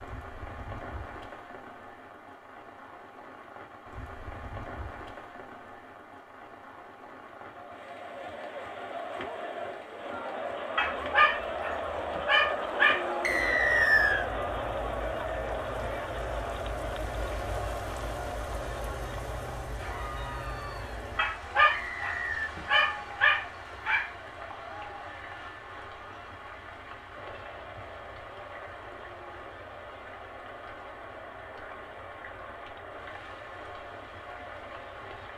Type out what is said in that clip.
(no speech)